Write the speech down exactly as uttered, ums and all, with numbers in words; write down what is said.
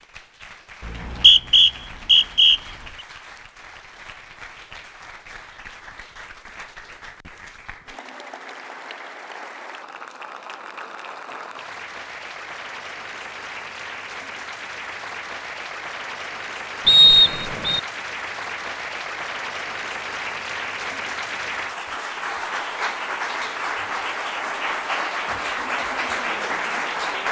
(no speech)